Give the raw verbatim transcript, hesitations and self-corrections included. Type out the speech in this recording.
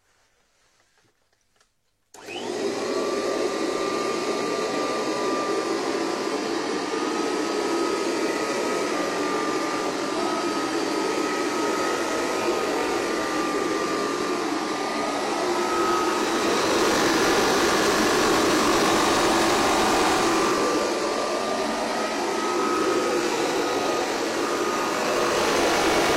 (no speech)